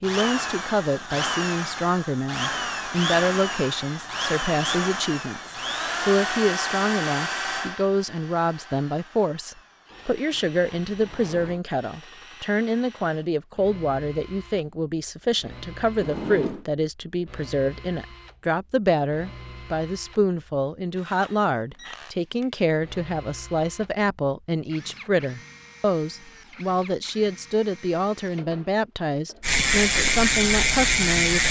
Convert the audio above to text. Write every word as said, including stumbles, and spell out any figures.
He learns to covet by seeing stronger men in better locations surpass his achievements. So if he is strong enough, he goes and robs them by force. Put your sugar into the preserving kettle. Turn in the quantity of cold water that you think will be sufficient to cover the fruit that is to be preserved in it. Drop the batter by the spoonful into hot lard, taking care to have a slice of apple in each fritter. Suppose, while that she had stood at the altar and been baptized, meant that something not customary with